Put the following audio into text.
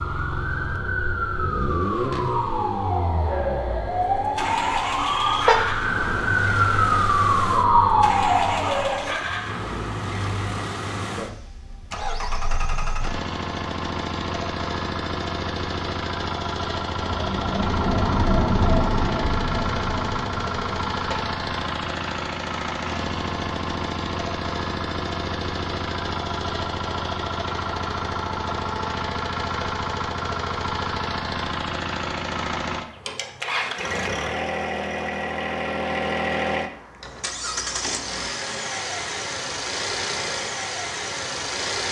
(no speech)